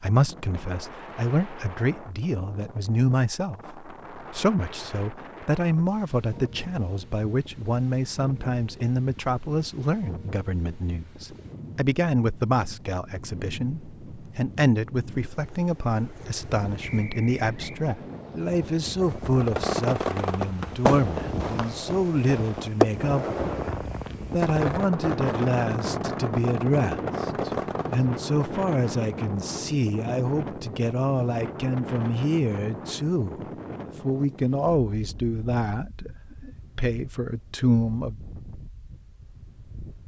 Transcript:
I must confess I learnt a great deal that was new myself, so much so that I marvelled at the channels by which one may sometimes in the metropolis learn government news. I began with the Moscow exhibition, and ended with reflecting upon astonishment in the abstract. Life is so full of suffering and torment, and so little to make up for it, that I wanted at last to be at rest, and so far as I can see I hope to get all I can from here too, for we can always do that, pay for a tomb of